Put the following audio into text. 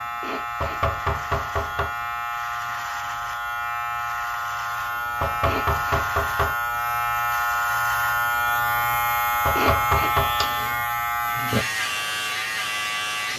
(no speech)